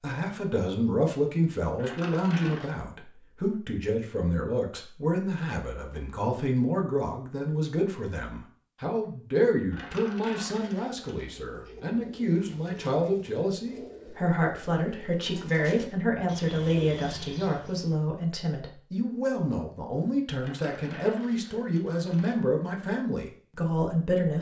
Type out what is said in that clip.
Half a dozen rough looking fellows were lounging about, who, to judge from their looks, were in the habit of engulfing more grog than was good for them. "How dare you term my son rascally, sir, and accuse my child of jealousy?" Her heart fluttered, her cheek varied, and her answer to Lady Augusta Yorke was low and timid. "You well know the only terms that can ever restore you as a member of my family." Gall and bitterness